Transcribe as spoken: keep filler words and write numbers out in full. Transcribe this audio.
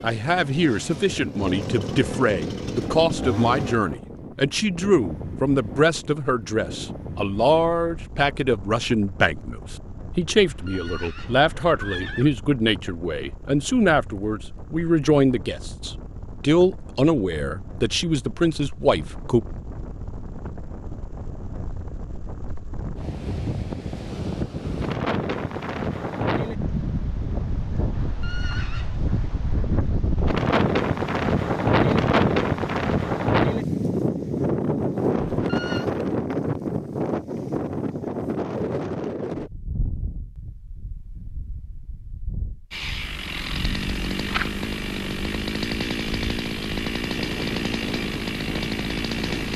I have here sufficient money to defray the cost of my journey. And she drew from the breast of her dress a large packet of Russian banknotes. He chaffed me a little, laughed heartily in his good-natured way, and soon afterwards we rejoined the guests, still unaware that she was the prince's wife, Kup.